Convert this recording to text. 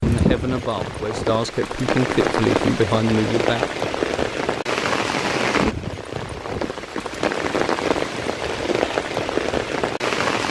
from the heaven above, where stars kept peeping fitfully from behind the moving back.